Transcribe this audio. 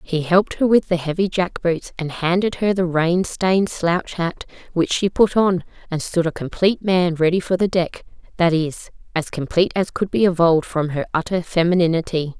He helped her with the heavy jackboots and handed her the rain-stained slouch hat, which she put on, and stood a complete man ready for the deck, that is, as complete as could be evolved from her utter femininity.